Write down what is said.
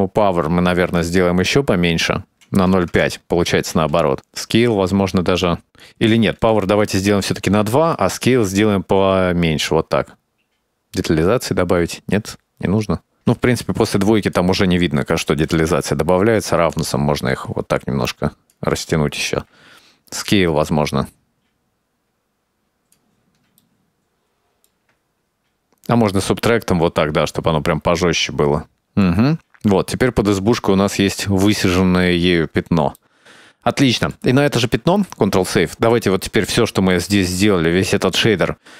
Power мы, наверное, сделаем еще поменьше. На 0,5, получается наоборот. Scale, возможно, даже... Или нет, Power давайте сделаем все-таки на 2, а Scale сделаем поменьше, вот так. Детализации добавить? Нет, не нужно. Ну, в принципе, после двойки там уже не видно, что детализация добавляется. Roughness можно их вот так немножко растянуть еще. Scale, возможно. А можно субтрактом вот так, да, чтобы оно прям пожестче было. Угу. Вот, теперь под избушкой у нас есть высиженное ею пятно. Отлично. И на это же пятно, Ctrl-Save, давайте вот теперь все, что мы здесь сделали, весь этот шейдер,